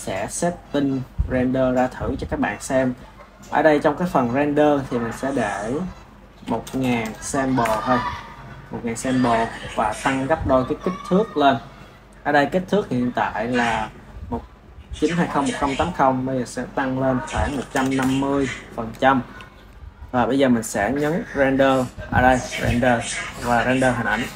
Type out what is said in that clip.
sẽ setting render ra thử cho các bạn xem. Ở đây trong cái phần render thì mình sẽ để 1000 sample thôi, 1000 sample và tăng gấp đôi cái kích thước lên. Ở đây kích thước hiện tại là 1920-1080, bây giờ sẽ tăng lên khoảng 150%. Và bây giờ mình sẽ nhấn render ở đây, render và render hình ảnh.